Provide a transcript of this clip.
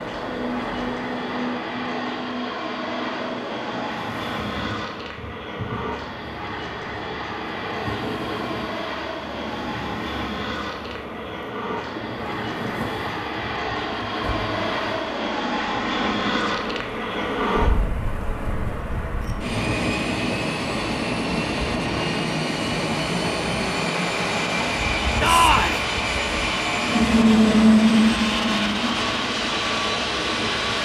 (no speech)